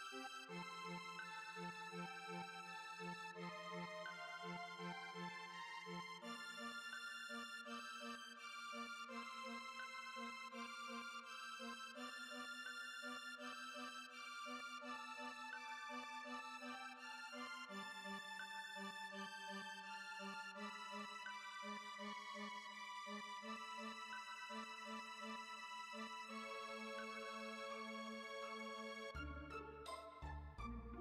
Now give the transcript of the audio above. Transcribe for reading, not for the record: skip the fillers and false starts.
(no speech)